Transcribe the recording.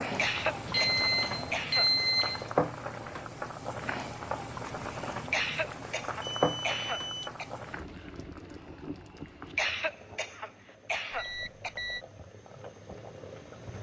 (no speech)